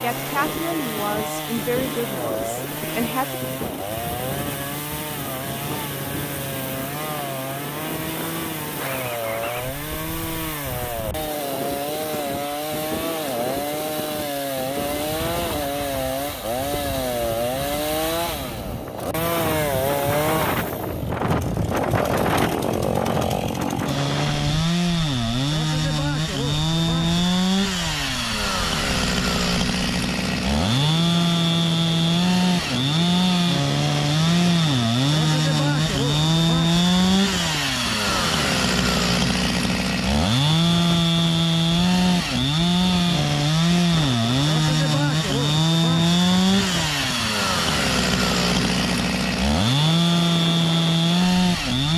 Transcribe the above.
Yet Catherine was in very good voice and had